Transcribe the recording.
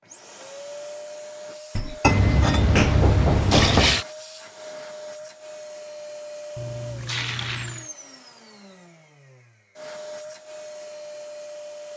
(no speech)